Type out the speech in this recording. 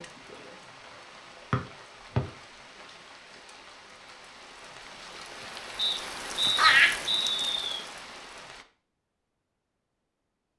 (no speech)